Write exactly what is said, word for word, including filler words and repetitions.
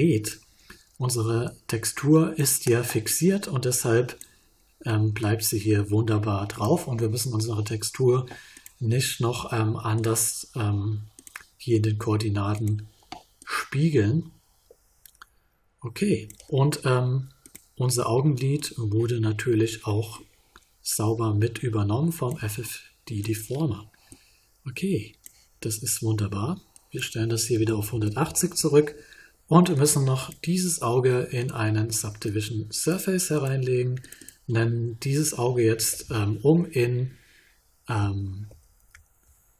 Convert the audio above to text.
geht. Unsere Textur ist ja fixiert und deshalb ähm, bleibt sie hier wunderbar drauf und wir müssen unsere Textur nicht noch ähm, anders ähm, hier in den Koordinaten spiegeln. Okay, und ähm, unser Augenlid wurde natürlich auch sauber mit übernommen vom F F D Deformer. Okay, das ist wunderbar. Wir stellen das hier wieder auf hundertachtzig zurück und wir müssen noch dieses Auge in einen Subdivision Surface hereinlegen, nennen dieses Auge jetzt ähm, um in ähm,